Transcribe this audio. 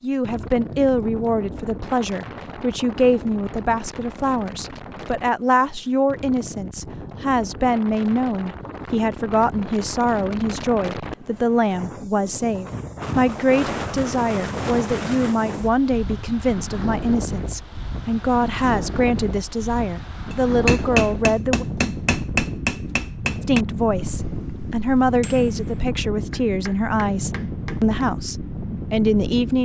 You have been ill rewarded for the pleasure which you gave me with the basket of flowers, but at last your innocence has been made known." He had forgotten his sorrow in his joy that the lamb was saved. "My great desire was that you might one day be convinced of my innocence, and God has granted this desire." The little girl read the distinct voice, and her mother gazed at the picture with tears in her eyes. In the house, and in the evening